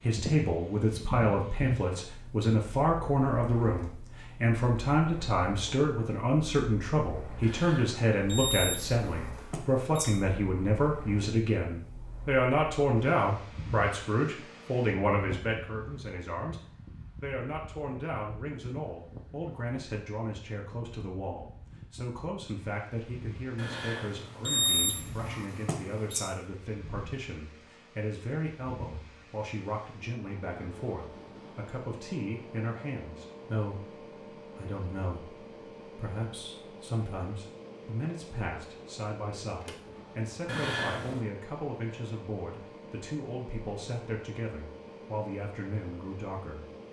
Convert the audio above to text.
His table, with its pile of pamphlets, was in a far corner of the room, and from time to time, stirred with an uncertain trouble, he turned his head and looked at it sadly, reflecting that he would never use it again. "They are not torn down," cried Scrooge, folding one of his bed curtains in his arms. "They are not torn down, rings and all." Old Grannis had drawn his chair close to the wall, so close, in fact, that he could hear Miss Baker's grenadine brushing against the other side of the thin partition, at his very elbow, while she rocked gently back and forth, a cup of tea in her hands. "No, I don't know. Perhaps, sometimes." The minutes passed, side by side, and separated by only a couple of inches of board, the two old people sat there together, while the afternoon grew darker.